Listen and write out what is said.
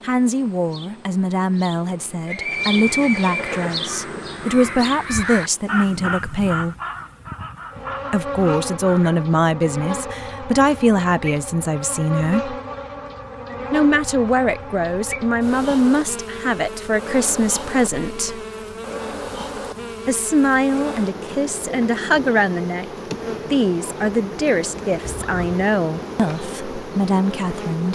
Pansy wore, as Madame Mel had said, a little black dress. It was perhaps this that made her look pale. Of course, it's all none of my business, but I feel happier since I've seen her. No matter where it grows, my mother must have it for a Christmas present. A smile and a kiss and a hug around the neck. These are the dearest gifts I know. Madame Catherine